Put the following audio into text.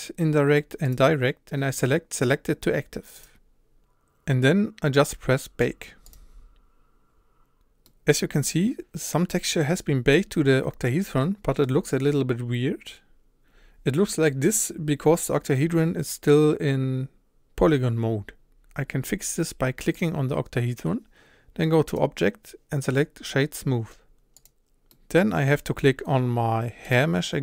indirect and direct, and I select selected to active. And then I just press bake. As you can see, some texture has been baked to the octahedron, but it looks a little bit weird. It looks like this because the octahedron is still in polygon mode. I can fix this by clicking on the octahedron, then go to Object and select Shade Smooth. Then I have to click on my hair mesh again.